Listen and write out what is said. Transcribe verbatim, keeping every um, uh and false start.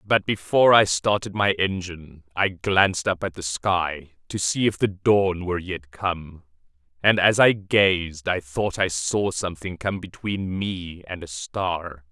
But before I started my engine, I glanced up at the sky to see if the dawn were yet come. And as I gazed, I thought I saw something come between me and a star.